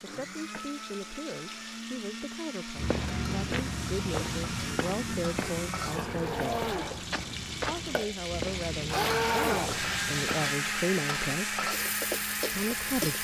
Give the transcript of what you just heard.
Except in speech and appearance, he was the counterpart, loving, good-natured, and well-cared-for household child. Possibly, however, rather more than the average canine pet. On the cabbage